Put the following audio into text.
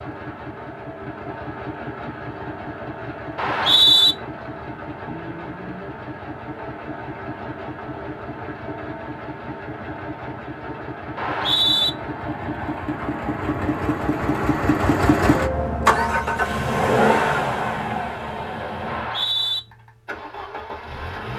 (no speech)